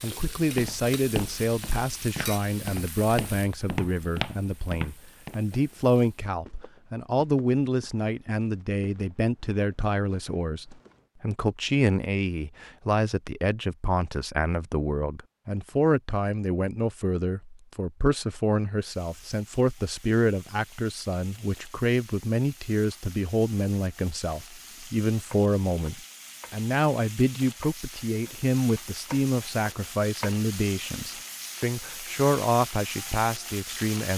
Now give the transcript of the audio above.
and quickly they sighted and sailed past his shrine and the broad banks of the river and the plain, and deep flowing Calpe, and all the windless night and the day they bent to their tireless oars. And Colchian Ae lies at the edge of Pontus and of the world. And for a time they went no further, for Persephone herself sent forth the spirit of Actor's son, which craved with many tears to behold men like himself, even for a moment. And now I bid you propitiate him with the steam of sacrifice and libations. Sure off as she passed the extreme end